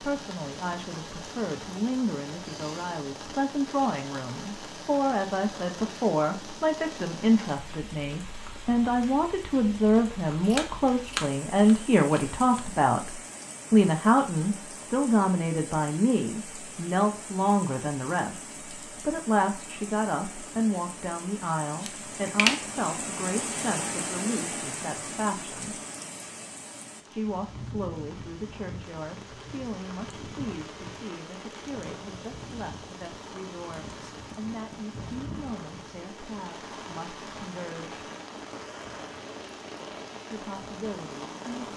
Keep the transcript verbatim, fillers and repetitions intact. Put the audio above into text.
Personally, I should have preferred to linger in Missus O'Reilly's pleasant drawing-room, for, as I said before, my victim interested me, and I wanted to observe him more closely and hear what he talked about. Lena Houghton, still dominated by me, knelt longer than the rest, but at last she got up and walked down the aisle, and I felt a great sense of relief and satisfaction. She walked slowly through the churchyard, feeling much pleased to see that the curate had just left the vestry door, and that in a few moments their paths must converge. The possibilities seemed